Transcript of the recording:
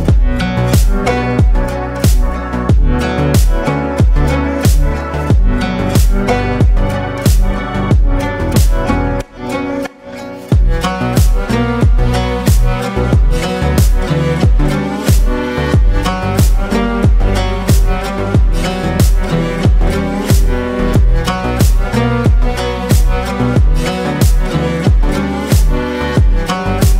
(no speech)